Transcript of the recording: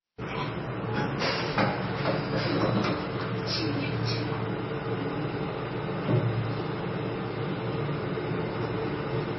(no speech)